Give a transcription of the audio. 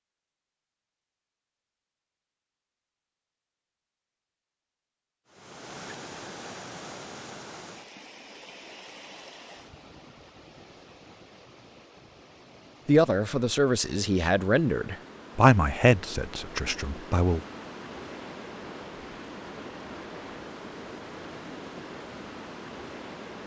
The other for the services he had rendered. "By my head," said Sir Tristram, "I will—"